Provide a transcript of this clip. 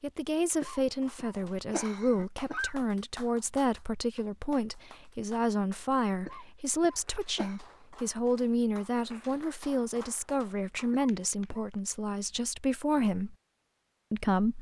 Yet the gaze of Phaeton Featherwit, as a rule, kept turned towards that particular point, his eyes on fire, his lips twitching, his whole demeanor that of one who feels a discovery of tremendous importance lies just before him. Come,